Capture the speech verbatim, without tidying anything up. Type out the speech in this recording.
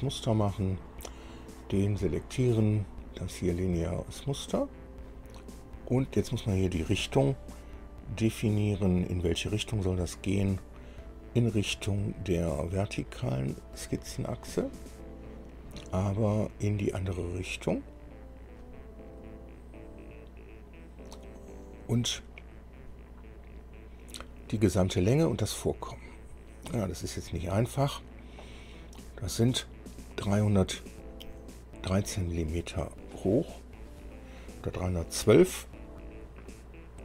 Muster machen, den selektieren, das hier lineares Muster. Und jetzt muss man hier die Richtung definieren, in welche Richtung soll das gehen. In Richtung der vertikalen Skizzenachse, aber in die andere Richtung. Und die gesamte Länge und das Vorkommen. Ja, das ist jetzt nicht einfach. Das sind dreihundertdreizehn Millimeter hoch oder dreihundertzwölf.